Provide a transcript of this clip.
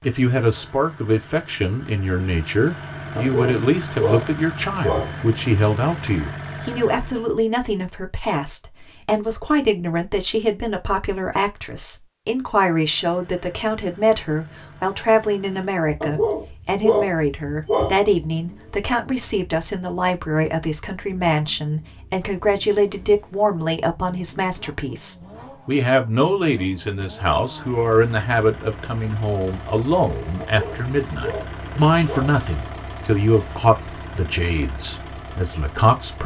If you had a spark of affection in your nature, you would at least have looked at your child, which she held out to you. He knew absolutely nothing of her past, and was quite ignorant that she had been a popular actress. Inquiries showed that the Count had met her while traveling in America, and had married her. That evening, the Count received us in the library of his country mansion, and congratulated Dick warmly upon his masterpiece. We have no ladies in this house who are in the habit of coming home alone after midnight. Mind for nothing till you have caught the jades, as Lecoq's